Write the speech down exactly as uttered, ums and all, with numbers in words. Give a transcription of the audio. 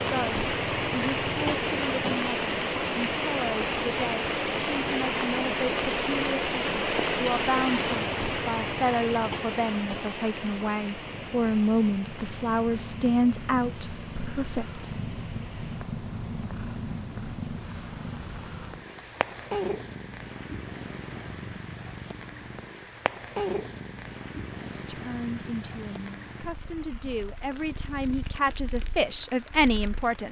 Go, and use cares for the living mother, and sorrow for the dead, seem to make him one of those peculiar people who are bound to us by a fellow love for them that are taken away. For a moment, the flower stands out perfect. It's turned into a accustomed to do every time he catches a fish of any importance.